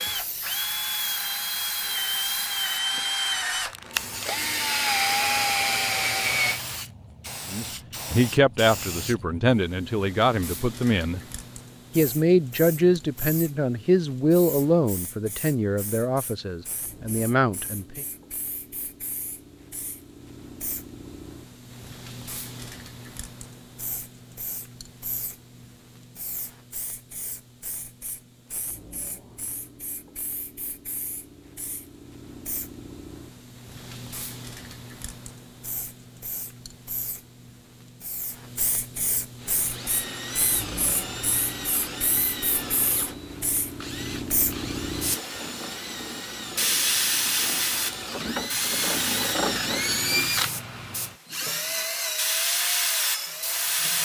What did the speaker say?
He kept after the superintendent until he got him to put them in. He has made judges dependent on his will alone for the tenure of their offices and the amount and pay.